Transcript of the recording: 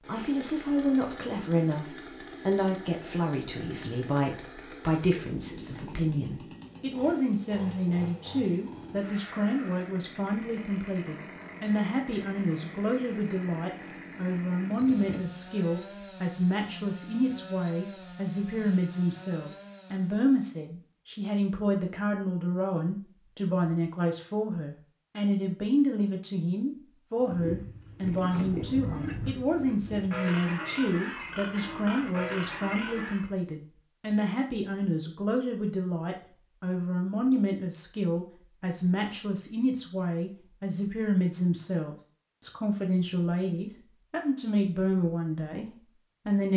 I feel as if I were not clever enough, and I get flurried too easily by differences of opinion. It was in 1782 that this grand work was finally completed, and the happy owners gloated with delight over a monument of skill as matchless in its way as the pyramids themselves. And Boehmer said she had employed the Cardinal de Rohan to buy the necklace for her, and it had been delivered to him, for her, and by him to her. It was in 1782 that this grand work was finally completed, and the happy owners gloated with delight over a monument of skill as matchless in its way as the pyramids themselves. These confidential ladies happened to meet Boehmer one day, and the